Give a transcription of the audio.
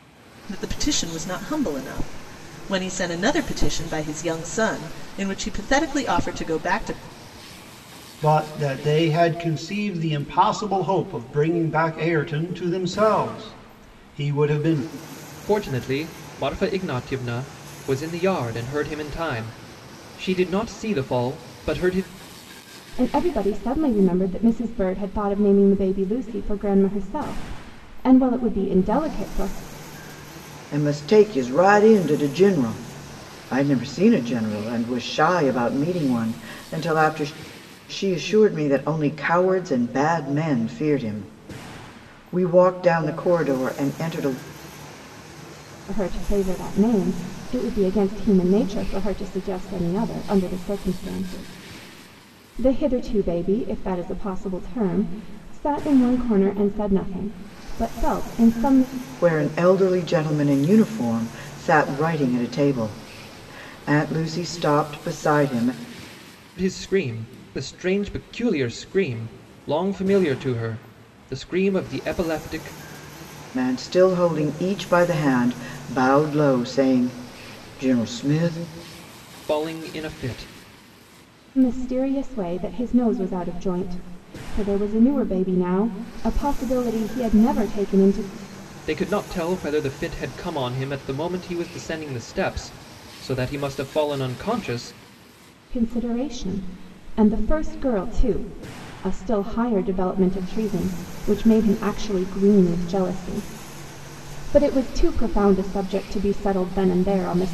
But the petition was not humble enough. When he sent another petition by his young son, in which he pathetically offered to go back to but that they had conceived the impossible hope of bringing back Ayrton to themselves, he would have been. Fortunately, Marfa Ignatyevna was in the yard and heard him in time. She did not see the fall, but heard his... And everybody suddenly remembered that Mrs. Bird had thought of naming the baby Lucy for Grandma herself. And while it would be indelicate for... I must take yous right in to the General. I'd never seen a general and was shy about meeting one until after she assured me that only cowards and bad men feared him. We walked down the corridor and entered a... For her to favor that name, it would be against human nature for her to suggest any other under the circumstances. The hitherto baby, if that is a possible term, sat in one corner and said nothing, but felt in some... Where an elderly gentleman in uniform sat writing at a table. Aunt Lucy stopped beside him. His scream, the strange peculiar scream, long familiar to her, the scream of the epileptic... Man, still holding each by the hand, bowed low, saying, General Smith... Falling in a fit. Mysterious way that his nose was out of joint, for there was a newer baby now, a possibility he had never taken into... They could not tell whether the fit had come on him at the moment he was descending the steps, so that he must have fallen unconscious. Consideration. And the first girl, too. A still higher development of treason, which made him actually green with jealousy. But it was too profound a subject to be settled then and there on the